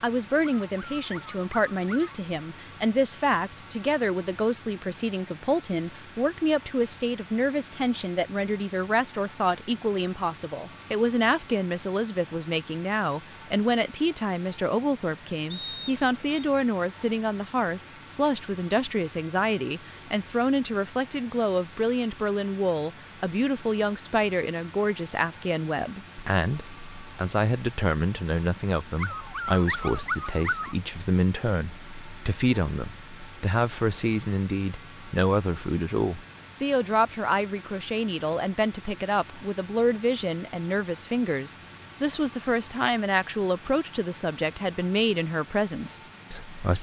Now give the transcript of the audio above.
I was burning with impatience to impart my news to him, and this fact, together with the ghostly proceedings of Polton, worked me up to a state of nervous tension that rendered either rest or thought equally impossible. It was an Afghan Miss Elizabeth was making now, and when at tea time Mr. Oglethorpe came, he found Theodora North sitting on the hearth, flushed with industrious anxiety, and thrown into reflected glow of brilliant Berlin wool, a beautiful young spider in a gorgeous Afghan web. And, as I had determined to know nothing of them, I was forced to taste each of them in turn, to feed on them, to have for a season indeed no other food at all. Theo dropped her ivory crochet needle and bent to pick it up, with a blurred vision and nervous fingers. This was the first time an actual approach to the subject had been made in her presence. Our